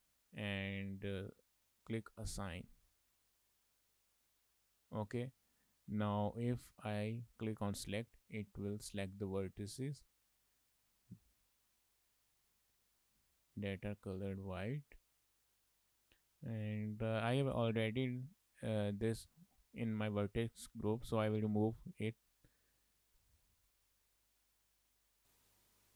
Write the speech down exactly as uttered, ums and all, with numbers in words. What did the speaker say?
and uh, click assign. Okay, now if I click on select, it will select the vertices that are colored white, and uh, I have already uh, this in my vertex group, so I will remove it.